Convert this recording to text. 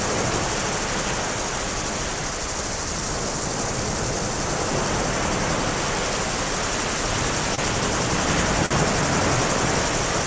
(no speech)